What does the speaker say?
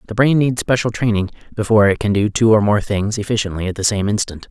The brain needs special training before it can do 2 or more things efficiently at the same instant.